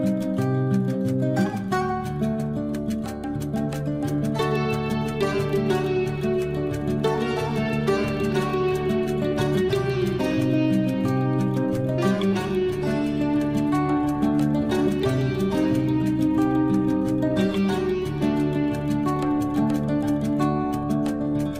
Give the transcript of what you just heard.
(no speech)